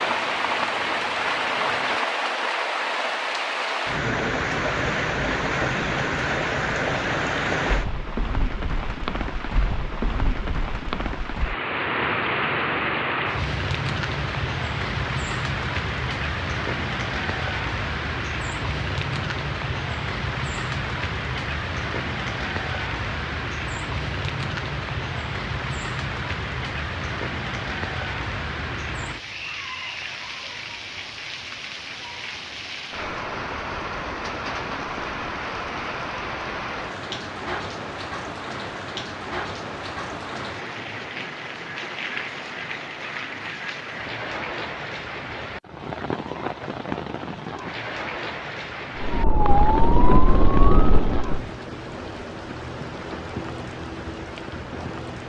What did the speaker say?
(no speech)